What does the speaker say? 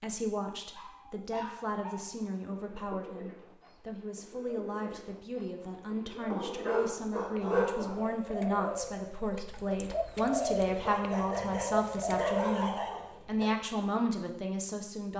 As he watched, the dead flat of the scenery overpowered him, though he was fully alive to the beauty of that untarnished early summer green which was worn for the nonce by the poorest blade. Once today of having it all to myself this afternoon, and the actual moment of a thing is so soon gone.